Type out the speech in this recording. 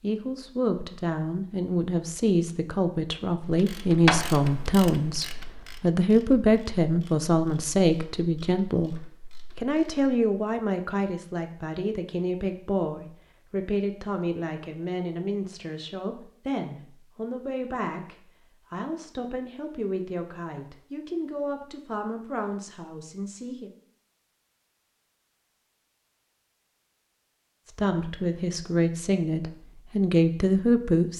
Eagle swooped down and would have seized the culprit roughly in his strong tones, but the hoopoe begged him, for Solomon's sake, to be gentle. "Can I tell you why my kite is like Buddy, the guinea pig boy?" repeated Tommy like a man in a minstrel show. "Then, on the way back, I'll stop and help you with your kite. You can go up to Farmer Brown's house and see him." Stumped with his great signet, and gave to the hoopoe